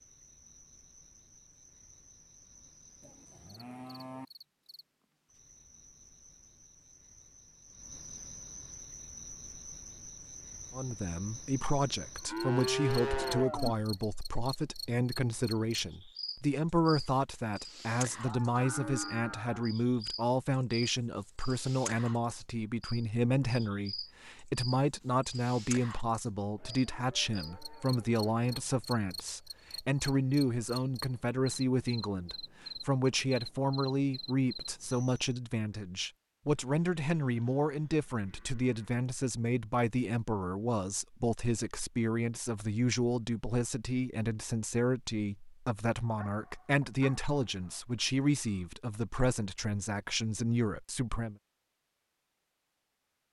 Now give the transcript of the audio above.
On them, a project from which he hoped to acquire both profit and consideration. The emperor thought that, as the demise of his aunt had removed all foundation of personal animosity between him and Henry, it might not now be impossible to detach him from the alliance of France, and to renew his own confederacy with England, from which he had formerly reaped so much advantage. What rendered Henry more indifferent to the advances made by the emperor was both his experience of the usual duplicity and insincerity of that monarch, and the intelligence which he received of the present transactions in Europe supreme.